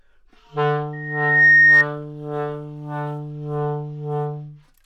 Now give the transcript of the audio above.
(no speech)